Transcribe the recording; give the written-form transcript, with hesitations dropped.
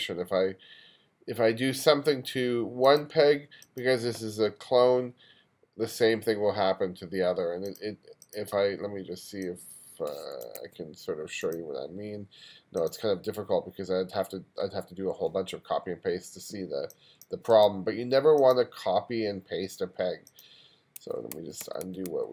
If I do something to one peg, because this is a clone, the same thing will happen to the other. And let me just see if I can sort of show you what I mean. No, it's kind of difficult because I'd have to do a whole bunch of copy and paste to see the problem. But you never want to copy and paste a peg. So let me just undo what